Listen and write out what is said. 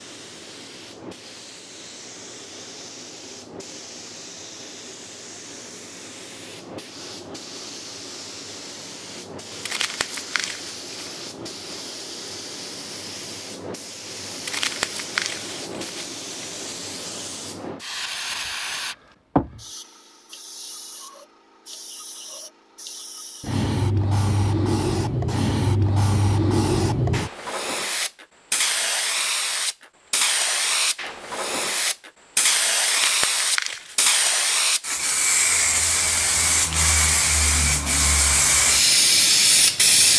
(no speech)